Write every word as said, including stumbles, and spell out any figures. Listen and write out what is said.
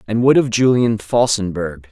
and would of Julian Felsenburgh.